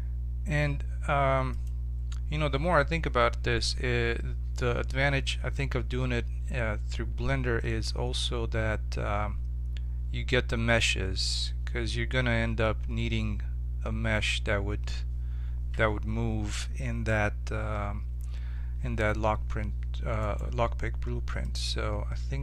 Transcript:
And you know, the more I think about this, the advantage I think of doing it through Blender is also that you get the meshes, because you're gonna end up needing a mesh that would move in that lockpick blueprint. So I think